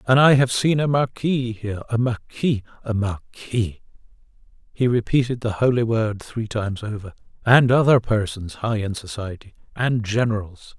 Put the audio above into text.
And I have seen a marquis here, a marquis, a marquis." He repeated the holy word 3 times over. "And other persons high in society, and generals,